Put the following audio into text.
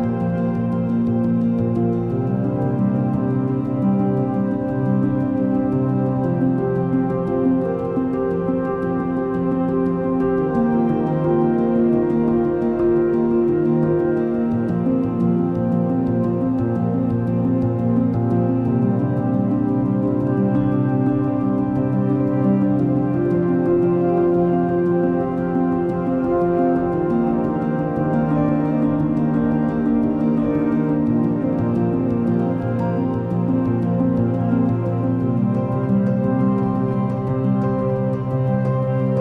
(no speech)